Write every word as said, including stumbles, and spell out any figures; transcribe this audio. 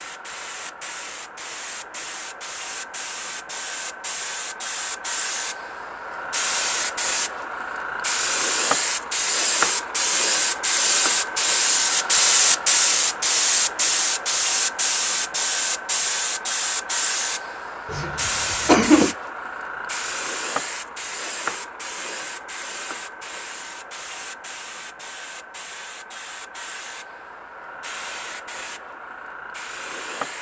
(no speech)